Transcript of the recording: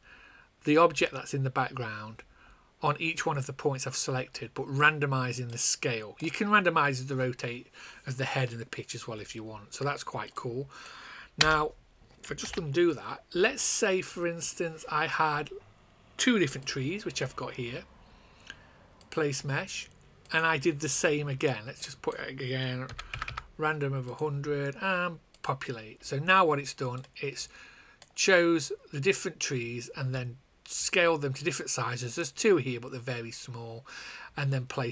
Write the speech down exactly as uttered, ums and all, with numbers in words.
the object that's in the background on each one of the points I've selected, but randomizing the scale. You can randomize the rotate of the head and the pitch as well if you want, so that's quite cool. Now if I just undo that, let's say for instance I had two different trees, which I've got here, place mesh, and I did the same again. Let's just put it again, random of one hundred, and populate. So now what it's done, it's chose the different trees and then scaled them to different sizes. There's two here, but they're very small, and then place